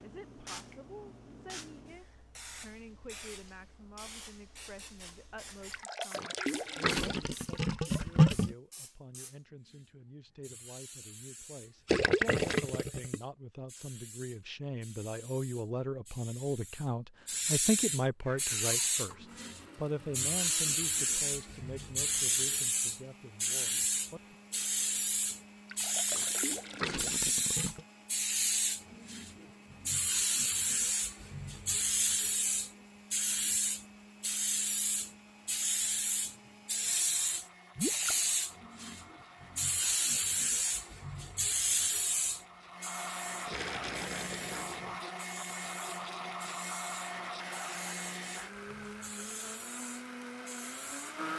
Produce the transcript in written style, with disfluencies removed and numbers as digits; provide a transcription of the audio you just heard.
Is it possible? said Miguel, turning quickly to Maximov with an expression of the utmost astonishment. Upon your entrance into a new state of life at a new place, recollecting, not without some degree of shame, that I owe you a letter upon an old account, I think it my part to write first. But if a man can be supposed to make no provisions for death in war, what?